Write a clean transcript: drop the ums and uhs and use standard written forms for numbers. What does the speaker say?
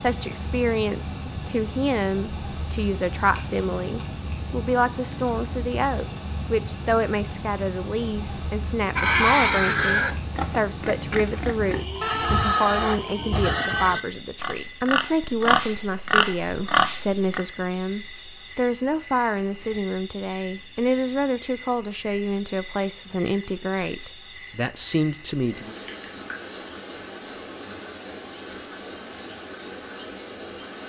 Such experience to him, to use a trite simile, will be like the storm to the oak, which, though it may scatter the leaves and snap the smaller branches, serves but to rivet the roots and to harden and condense the fibers of the tree. "I must make you welcome to my studio," said Mrs. Graham. "There is no fire in the sitting room today, and it is rather too cold to show you into a place with an empty grate." That seemed to me